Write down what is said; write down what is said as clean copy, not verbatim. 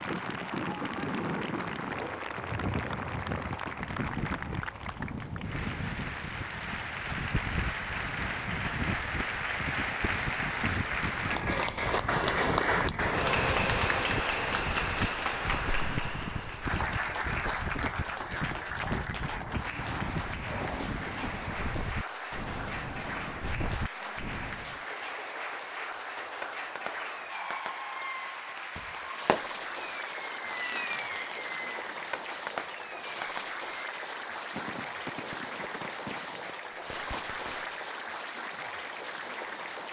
(no speech)